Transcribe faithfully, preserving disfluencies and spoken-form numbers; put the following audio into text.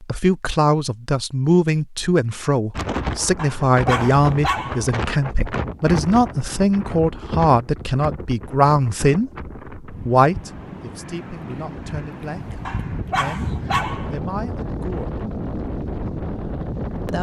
A few clouds of dust moving to and fro signify that the army is encamping. But is not a thing called heart that cannot be ground thin? White, if steeping do not turn it black? And am I a gourd?